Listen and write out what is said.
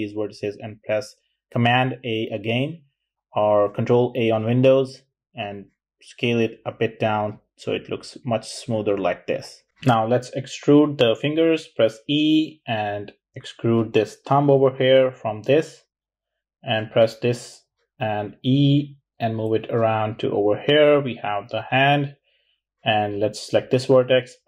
these vertices and press Command A again or Control A on Windows and scale it a bit down so it looks much smoother like this. Now let's extrude the fingers. Press E and extrude this thumb over here from this, and press this and E and move it around to over here. We have the hand, and let's select this vertex,